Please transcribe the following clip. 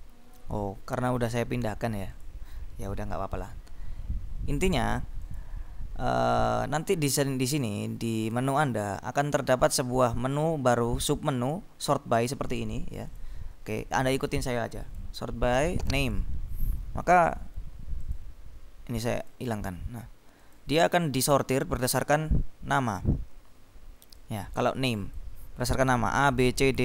Oh, karena udah saya pindahkan ya. Ya udah nggak apa-apa lah. Intinya nanti di sini di menu Anda akan terdapat sebuah menu baru, submenu sort by seperti ini ya. Oke, Anda ikutin saya aja. Sort by name. Maka ini saya hilangkan. Nah, dia akan disortir berdasarkan nama. Ya, kalau name berdasarkan nama A, B, C, D,